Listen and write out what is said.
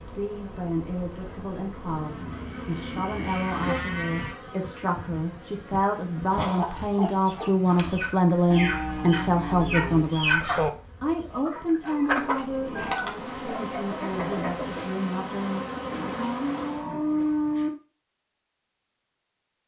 seized by an irresistible impulse and shot an arrow after her. It struck her. She felt a violent pain dart through one of her slender limbs and fell helpless on the ground. I often tell my brother